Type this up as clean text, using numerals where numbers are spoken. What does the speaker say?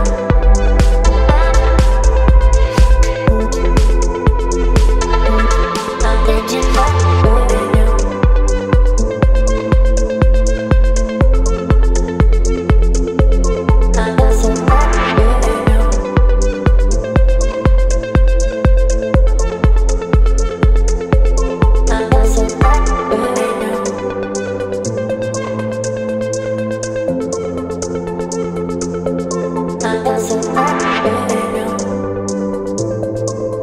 (no speech)